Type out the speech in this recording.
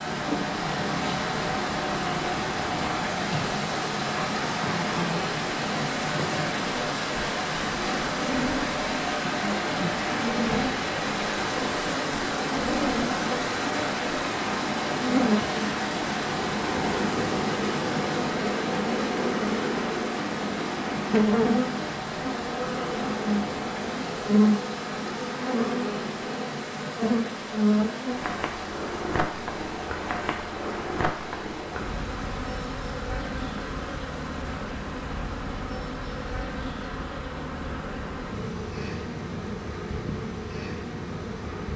(no speech)